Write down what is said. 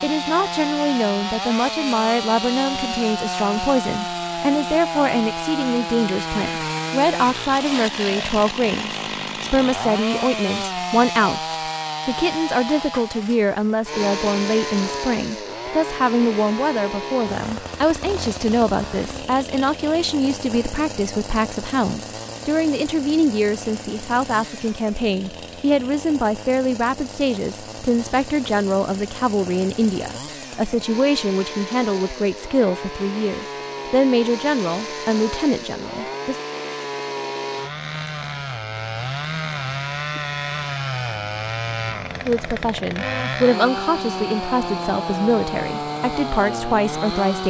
It is not generally known that the much admired laburnum contains a strong poison, and is therefore an exceedingly dangerous plant. Red oxide of mercury 12 grains. Spermaceti ointment 1 oz. The kittens are difficult to rear unless they are born late in the spring, thus having the warm weather before them. I was anxious to know about this, as inoculation used to be the practice with packs of hounds. During the intervening years since the South African campaign, he had risen by fairly rapid stages to Inspector General of the Cavalry in India, a situation which he handled with great skill for 3 years, then Major General and Lieutenant General. To its profession would have unconsciously impressed itself as military. Acted parts twice or thrice daily.